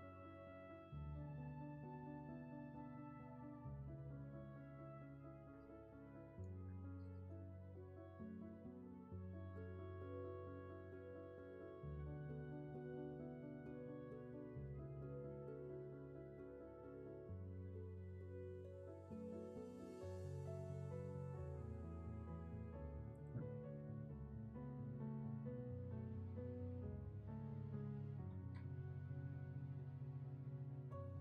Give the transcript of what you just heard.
(no speech)